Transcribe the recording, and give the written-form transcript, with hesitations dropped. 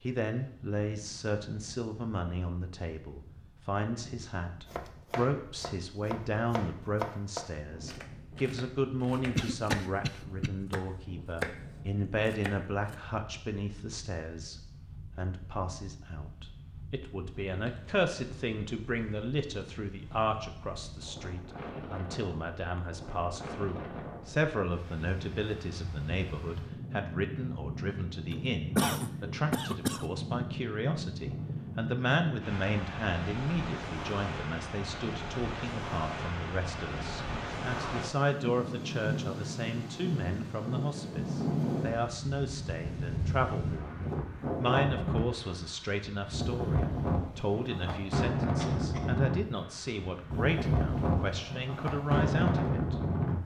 He then lays certain silver money on the table, finds his hat, gropes his way down the broken stairs, gives a good morning to some rat-ridden doorkeeper in bed in a black hutch beneath the stairs, and passes out. It would be an accursed thing to bring the litter through the arch across the street until Madame has passed through. Several of the notabilities of the neighbourhood had ridden or driven to the inn, attracted of course by curiosity, and the man with the maimed hand immediately joined them as they stood talking apart from the rest of us. At the side door of the church are the same two men from the hospice. They are snow-stained and travel-worn. Mine, of course, was a straight enough story, told in a few sentences, and I did not see what great amount of questioning could arise out of it.